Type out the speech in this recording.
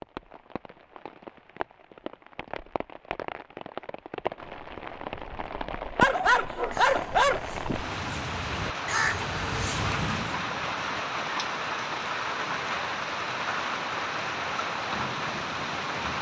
(no speech)